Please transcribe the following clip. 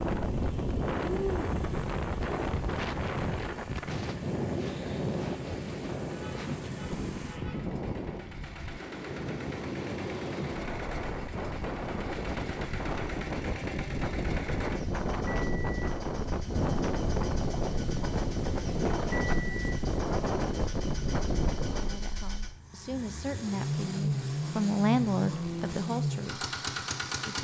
Right at home. As soon as certain that fee from the landlord of the hostelry